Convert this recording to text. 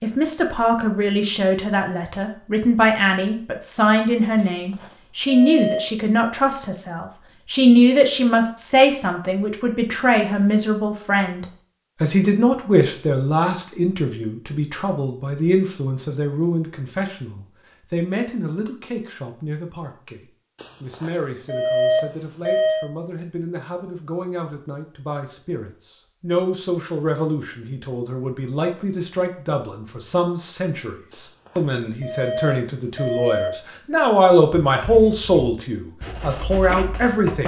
If Mr. Parker really showed her that letter, written by Annie but signed in her name, she knew that she could not trust herself. She knew that she must say something which would betray her miserable friend. As he did not wish their last interview to be troubled by the influence of their ruined confessional, they met in a little cake shop near the park gate. Miss Mary Sinico said that of late her mother had been in the habit of going out at night to buy spirits. No social revolution, he told her, would be likely to strike Dublin for some centuries. "Gentlemen," he said, turning to the two lawyers, "now I'll open my whole soul to you. I'll pour out everything